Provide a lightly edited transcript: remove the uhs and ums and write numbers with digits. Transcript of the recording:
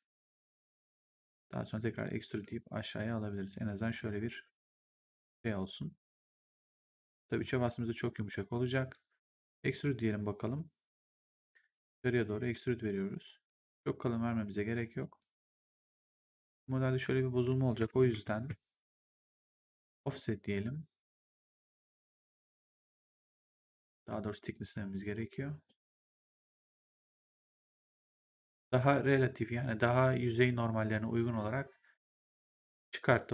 Daha sonra tekrar extrude deyip aşağıya alabiliriz. En azından şöyle bir şey olsun. Tabii 3'e bastığımızda çok yumuşak olacak. Extrude diyelim bakalım. Yukarıya doğru extrude veriyoruz. Çok kalın vermemize gerek yok. Modelde şöyle bir bozulma olacak. O yüzden offset diyelim. Daha doğrusu thickness dememiz gerekiyor. Daha relatif, yani daha yüzey normallerine uygun olarak çıkarttım.